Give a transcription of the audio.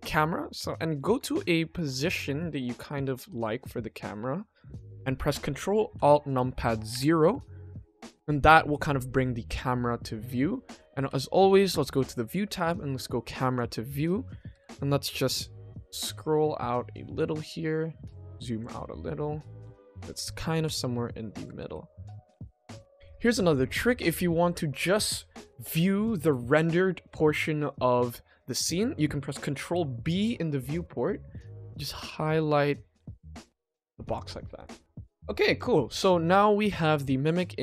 camera, and go to a position that you kind of like for the camera, and press Control Alt Numpad 0, and that will kind of bring the camera to view. And as always, let's go to the View tab and let's go Camera to View, and let's just scroll out a little here, zoom out a little. It's kind of somewhere in the middle. Here's another trick. If you want to just view the rendered portion of the scene, you can press Control B in the viewport, just highlight the box like that. Okay, cool. So now we have the Mimic